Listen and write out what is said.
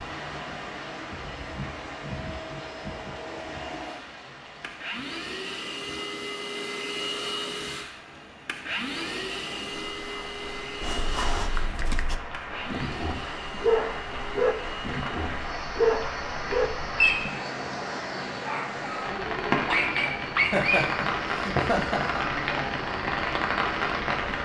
(no speech)